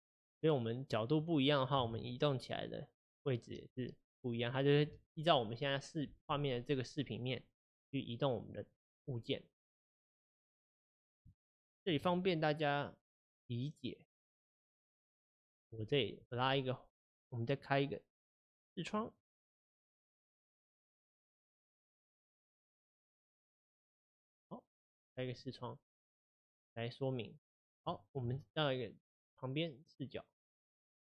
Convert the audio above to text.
因为我们角度不一样的话，我们移动起来的位置也是不一样，它就会依照我们现在画面的这个视平面去移动我们的物件。这里方便大家理解，我这里拉一个，我们再开一个视窗。好，开一个视窗来说明。好，我们到一个旁边视角，